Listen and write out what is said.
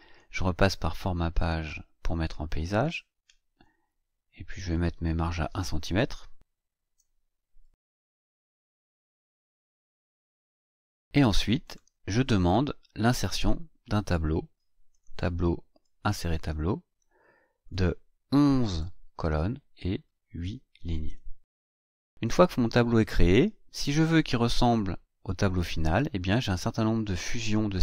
Je repasse par format page pour mettre en paysage. Et puis je vais mettre mes marges à 1 cm. Et ensuite, je demande l'insertion d'un tableau. Tableau, insérer tableau, de 11 colonnes et 8 lignes. Une fois que mon tableau est créé, si je veux qu'il ressemble au tableau final, eh bien j'ai un certain nombre de fusions de